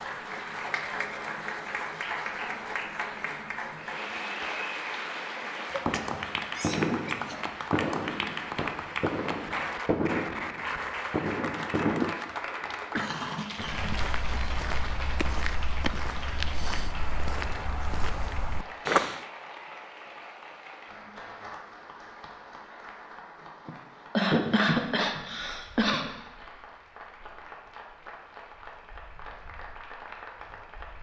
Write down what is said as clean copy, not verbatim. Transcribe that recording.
(no speech)